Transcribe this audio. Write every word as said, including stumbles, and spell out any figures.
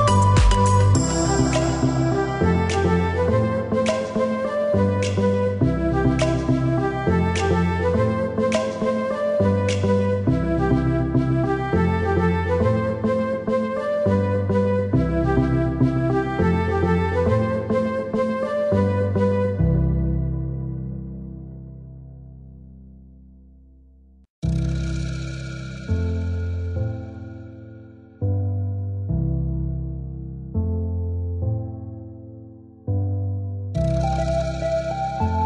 (no speech)